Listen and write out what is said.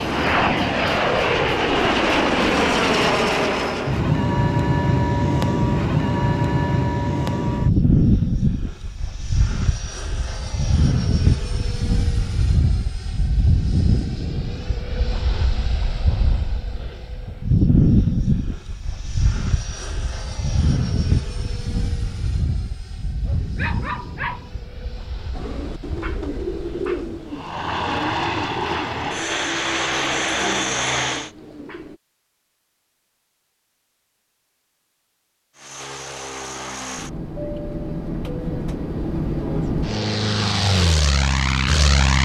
(no speech)